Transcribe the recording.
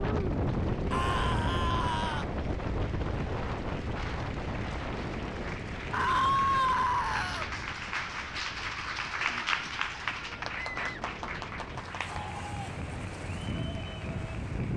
(no speech)